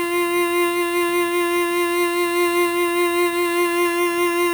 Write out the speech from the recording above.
(no speech)